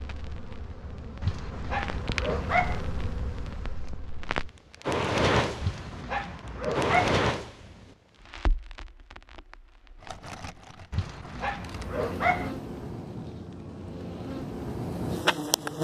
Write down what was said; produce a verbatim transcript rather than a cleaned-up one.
(no speech)